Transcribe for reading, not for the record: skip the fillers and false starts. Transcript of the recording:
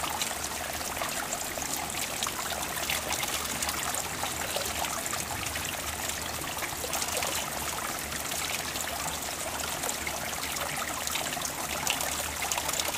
(no speech)